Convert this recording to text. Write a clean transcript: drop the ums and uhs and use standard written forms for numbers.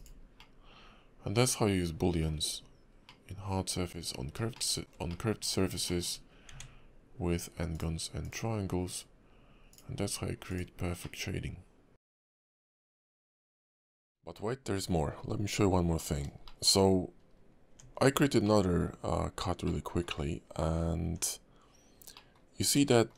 And that's how you use booleans in hard surface on curved surfaces with n-gons and triangles, and that's how you create perfect shading. But wait, there's more. Let me show you one more thing. So I created another cut really quickly, and you see that